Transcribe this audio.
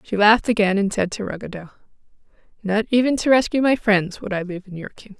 She laughed again and said to Ruggedo, "Not even to rescue my friends would I live in your kingdom."